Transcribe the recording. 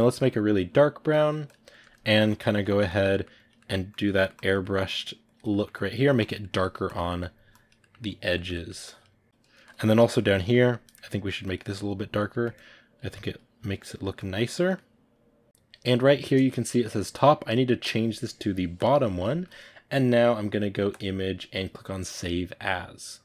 Now let's make a really dark brown and kind of go ahead and do that airbrushed look right here, make it darker on the edges. And then also down here, I think we should make this a little bit darker. I think it makes it look nicer. And right here you can see it says top. I need to change this to the bottom one. And now I'm going to go image and click on save as.